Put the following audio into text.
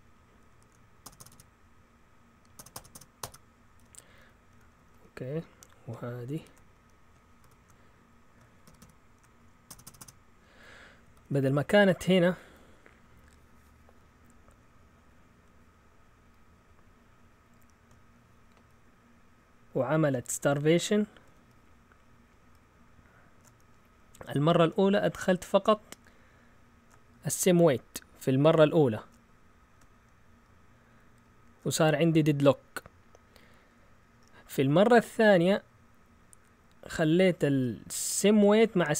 اوكي، وهذه بدل ما كانت هنا وعملت starvation، المرة الأولى أدخلت فقط السيم ويت في المرة الأولى وصار عندي ديدلوك. في المرة الثانية خليت السيم ويت مع